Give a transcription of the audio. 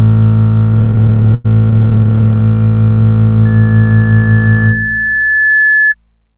(no speech)